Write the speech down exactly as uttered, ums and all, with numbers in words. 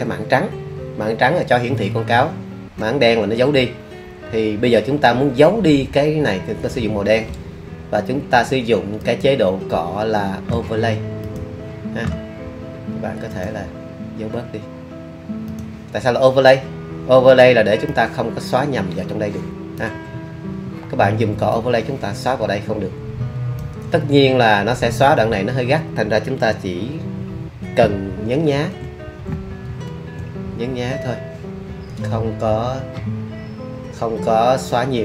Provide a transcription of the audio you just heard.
cái mảng trắng. Mảng trắng là cho hiển thị con cáo, mảng đen là nó giấu đi. Thì bây giờ chúng ta muốn giấu đi cái này thì chúng ta sử dụng màu đen, và chúng ta sử dụng cái chế độ cọ là overlay ha. Bạn có thể là giấu bớt đi. Tại sao là overlay? Overlay là để chúng ta không có xóa nhầm vào trong đây được ha. Các bạn dùng cọ overlay chúng ta xóa vào đây không được. Tất nhiên là nó sẽ xóa đoạn này nó hơi gắt, thành ra chúng ta chỉ cần nhấn nhá nhấn nhá thôi, không có không có xóa nhiều.